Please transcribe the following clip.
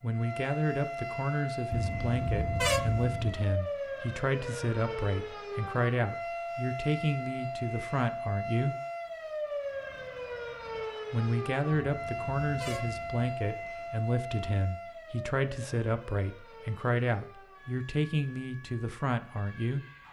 When we gathered up the corners of his blanket and lifted him, he tried to sit upright and cried out, "You're taking me to the front, aren't you?" When we gathered up the corners of his blanket and lifted him, he tried to sit upright and cried out, "You're taking me to the front, aren't you?"